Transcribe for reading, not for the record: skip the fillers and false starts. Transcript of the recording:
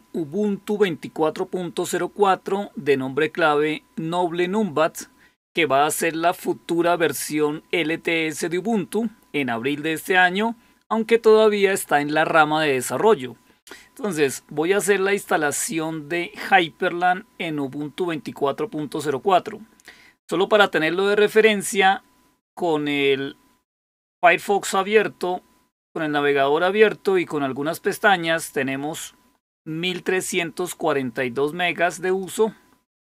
Ubuntu 24.04 de nombre clave Noble Numbat, que va a ser la futura versión LTS de Ubuntu en abril de este año, aunque todavía está en la rama de desarrollo. Entonces voy a hacer la instalación de Hyprland en Ubuntu 24.04. Solo para tenerlo de referencia, con el Firefox abierto, con el navegador abierto y con algunas pestañas tenemos 1342 megas de uso